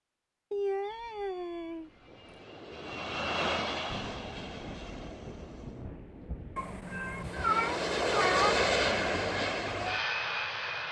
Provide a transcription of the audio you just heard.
Yay!